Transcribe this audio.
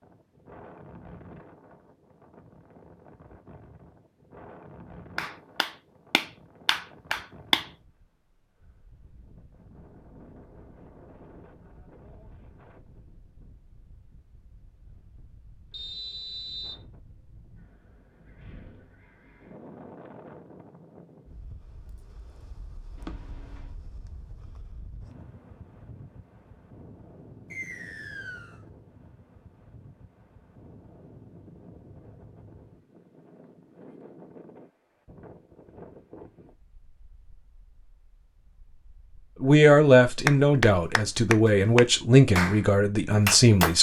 We are left in no doubt as to the way in which Lincoln regarded the unseemly